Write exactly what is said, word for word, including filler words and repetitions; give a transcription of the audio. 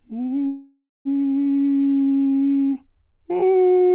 (no speech)